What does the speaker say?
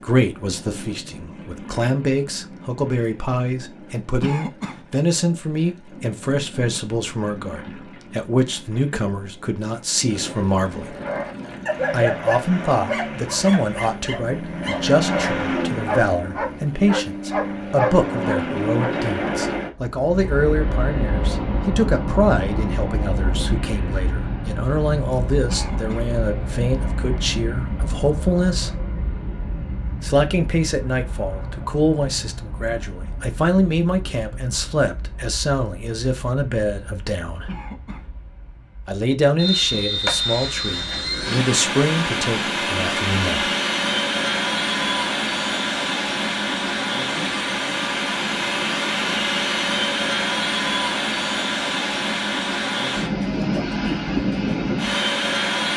Great was the feasting, with clam bakes, huckleberry pies, and pudding, venison for meat, and fresh vegetables from our garden, at which the newcomers could not cease from marveling. I have often thought that someone ought to write a just tribute to their valor and patience, a book of their heroic deeds. Like all the earlier pioneers, he took a pride in helping others who came later. And underlying all this, there ran a vein of good cheer, of hopefulness. Slacking pace at nightfall to cool my system gradually, I finally made my camp and slept as soundly as if on a bed of down. I lay down in the shade of a small tree near the spring to take an afternoon nap.